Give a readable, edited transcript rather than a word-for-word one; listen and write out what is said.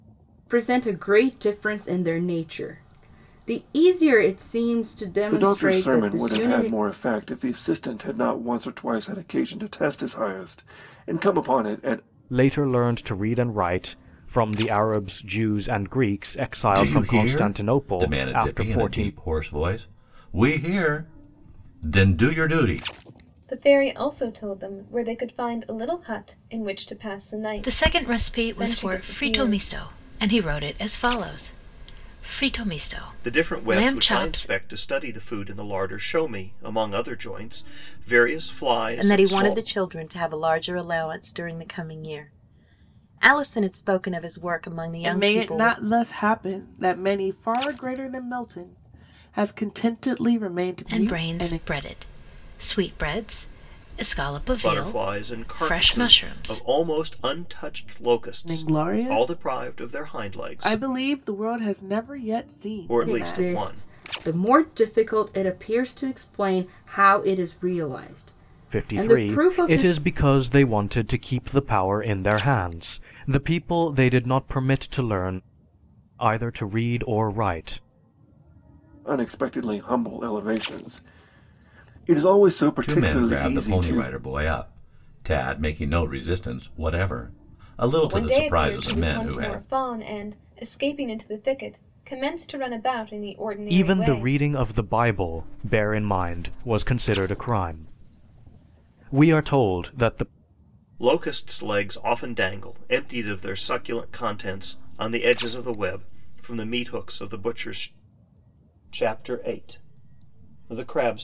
present a great difference in their nature. The easier it seems to demonstrate that the doctor's sermon would have had more effect if the assistant had not once or twice had occasion to test his highest, and come upon it at later learned to read and write from the Arabs, Jews, and Greeks exiled from Constantinople after 14. In a deep, hoarse voice. We hear. Then do your duty. The fairy also told them where they could find a little hut in which to pass the night. The second recipe was for frito misto, and he wrote it as follows. Frito misto. The different webs which I inspect to study the food in the larder show me, among other joints, various flies and that he wanted the children to have a larger allowance during the coming year. Allison had spoken of his work among the young people. And may it not thus happen that many far greater than Milton have contentedly remained and brains breaded, sweetbreads, escallop of veal, butterflies and fresh mushrooms, of almost untouched locusts, all deprived of their hind legs. I believe the world has never yet seen, or at least one. The more difficult it appears to explain how it is realized. 53. It is because they wanted to keep the power in their hands. The people they did not permit to learn either to read or write. Unexpectedly humble elevations. It is always so particularly easy to... 2 men grabbed the Pony Rider boy up, Tad making no resistance whatever, a little to the surprise of the men who had... Fawn and, escaping into the thicket, commenced to run about in the ordinary way. Even the reading of the Bible, bear in mind, was considered a crime. We are told that the locusts' legs often dangle, emptied of their succulent contents, on the edges of the web, from the meat hooks of the butcher's. Chapter 8. The Crab's